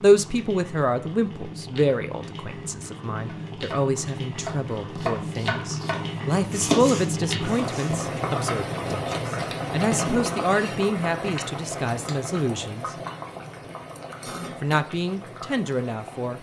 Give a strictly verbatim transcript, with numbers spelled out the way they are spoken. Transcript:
Those people with her are the Wimples, very old acquaintances of mine. They're always having trouble, poor things. Life is full of its disappointments, observed the Duchess, and I suppose the art of being happy is to disguise them as illusions. For not being tender enough, or